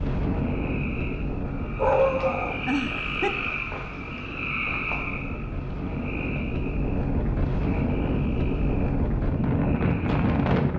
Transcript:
(no speech)